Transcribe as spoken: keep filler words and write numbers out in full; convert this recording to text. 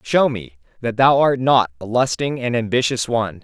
Show me that thou art not a lusting and ambitious one.